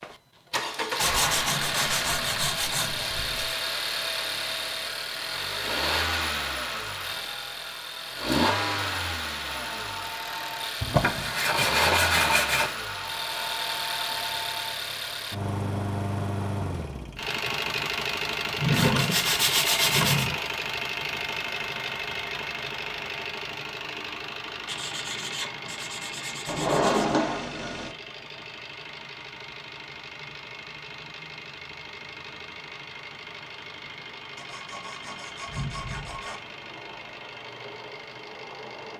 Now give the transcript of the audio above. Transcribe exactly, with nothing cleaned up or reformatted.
(no speech)